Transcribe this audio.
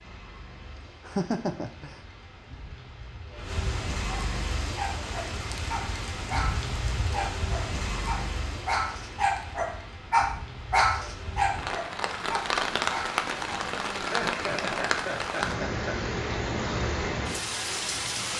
(no speech)